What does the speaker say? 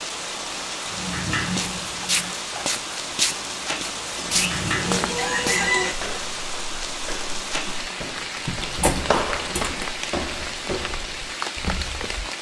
(no speech)